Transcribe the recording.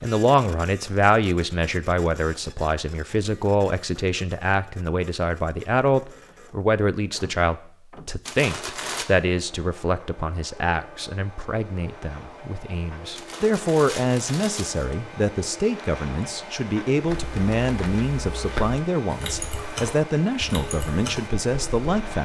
In the long run, its value is measured by whether it supplies a mere physical excitation to act in the way desired by the adult, or whether it leads the child to think, that is, to reflect upon his acts and impregnate them with aims. Therefore, as necessary that the state governments should be able to command the means of supplying their wants, as that the national government should possess the like faculty